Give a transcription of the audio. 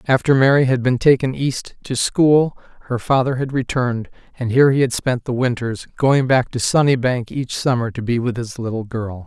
After Mary had been taken east to school, her father had returned, and here he had spent the winters, going back to Sunnybank each summer to be with his little girl.